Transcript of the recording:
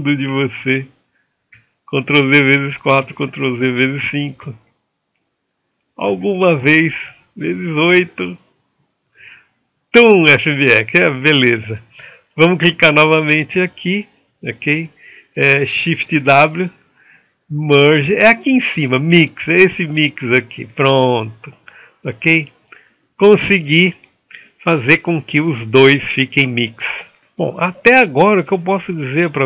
de você. Ctrl Z vezes 4, Ctrl Z vezes 5. Alguma vez vezes 8. Tum, FBX, beleza. Vamos clicar novamente aqui, ok? Shift W, Merge, é aqui em cima, Mix, é esse Mix aqui, pronto, ok? Consegui fazer com que os dois fiquem mix. Bom, até agora o que eu posso dizer para